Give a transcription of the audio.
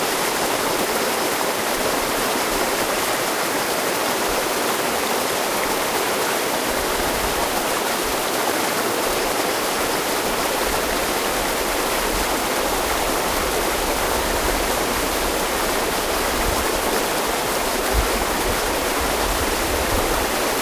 (no speech)